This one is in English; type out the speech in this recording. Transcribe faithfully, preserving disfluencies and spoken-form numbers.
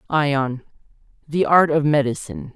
Ion, the Art of Medicine.